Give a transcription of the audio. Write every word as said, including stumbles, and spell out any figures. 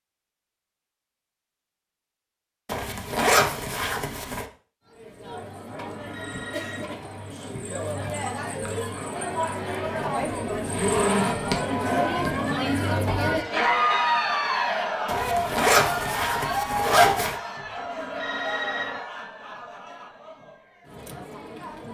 (no speech)